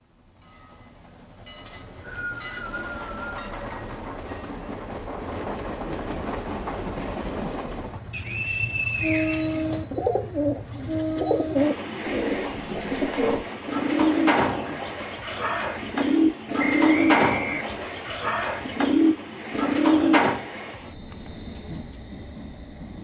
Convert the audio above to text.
(no speech)